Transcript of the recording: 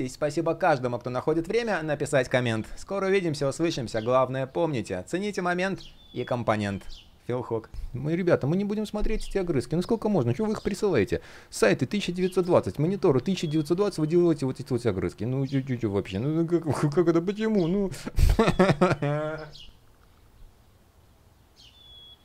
Спасибо каждому, кто находит время написать коммент. Скоро увидимся, услышимся. Главное, помните, цените момент и компонент. Филхок. Ребята, мы не будем смотреть эти огрызки. Ну сколько можно? Чего вы их присылаете? Сайты 1920, мониторы 1920, вы делаете вот эти вот огрызки. Ну чуть-чуть вообще. Ну как это? Почему? Ну...